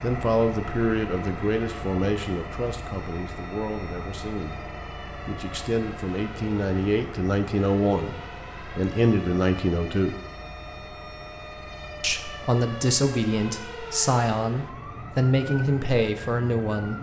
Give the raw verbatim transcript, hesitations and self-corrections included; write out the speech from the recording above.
Then followed the period of the greatest formation of trust companies the world had ever seen, which extended from eighteen ninety-eight to nineteen oh one and ended in nineteen oh two. On the disobedient scion, then making him pay for a new one.